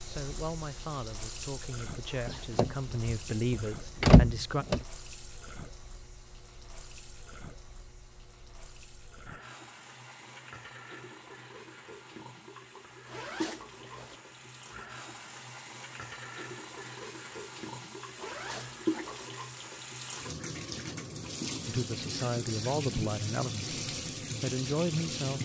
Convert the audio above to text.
So, while my father was talking of the church as a company of believers and describing to the society of all the polite and elegant, had enjoyed himself